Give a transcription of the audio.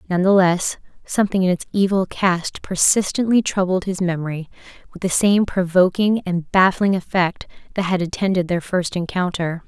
Nonetheless, something in its evil cast persistently troubled his memory with the same provoking and baffling effect that had attended their first encounter.